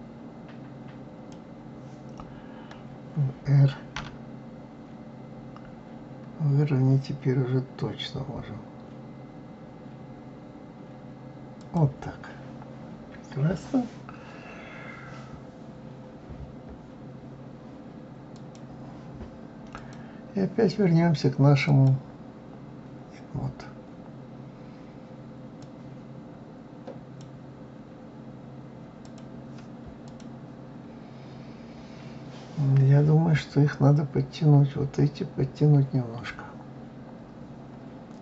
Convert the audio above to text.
R. Выровнять теперь уже точно можем. Вот так. Прекрасно. И опять вернемся к нашему вот. Я думаю, что их надо подтянуть. Вот эти подтянуть немножко.